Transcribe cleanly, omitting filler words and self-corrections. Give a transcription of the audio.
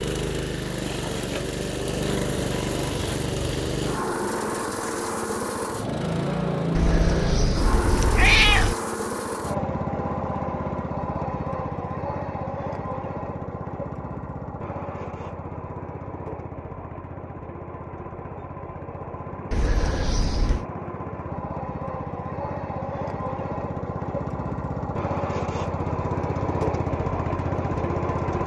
(no speech)